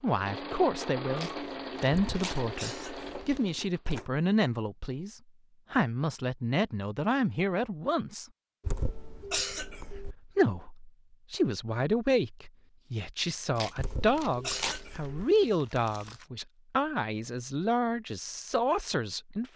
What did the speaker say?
Why, of course they will. Then to the porter. Give me a sheet of paper and an envelope, please. I must let Ned know that I am here at once. No, she was wide awake, yet she saw a dog, a real dog, with eyes as large as saucers in